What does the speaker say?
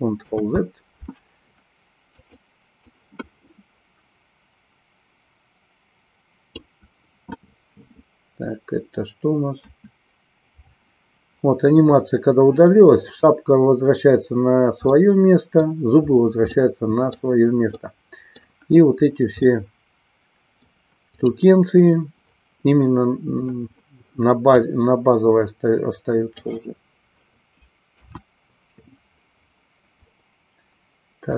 Ctrl Z. Так, это что у нас? Вот анимация, когда удалилась, шапка возвращается на свое место, зубы возвращаются на свое место. И вот эти все штукенции именно на базовой остаются уже.